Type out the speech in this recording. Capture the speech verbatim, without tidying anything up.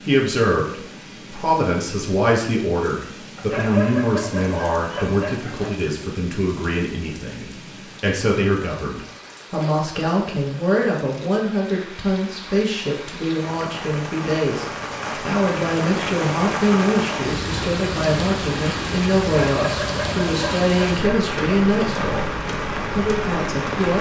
He observed, "Providence has wisely ordered that the more numerous men are, the more difficult it is for them to agree in anything, and so they are governed." From Moscow came word of a one hundred ton spaceship to be launched in a few days, powered by a mixture of Hoffman Industries and started by an optimist in Novorossiysk, who was studying chemistry in middle school. Public lots of